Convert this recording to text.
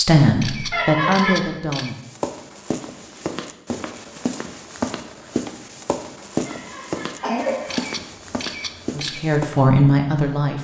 Stand at under the dome. Was cared for in my other life.